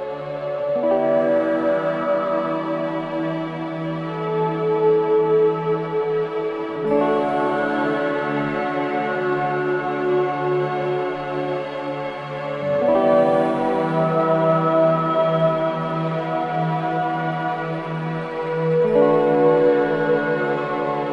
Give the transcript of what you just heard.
(no speech)